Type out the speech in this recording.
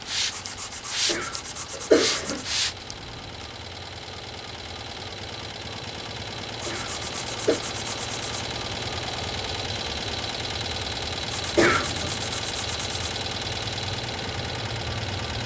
(no speech)